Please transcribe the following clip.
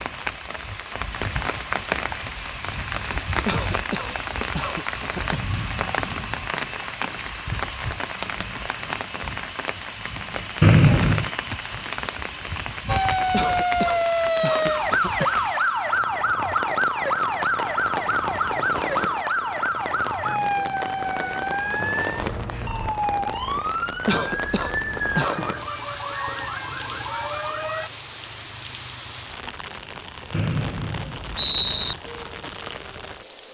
(no speech)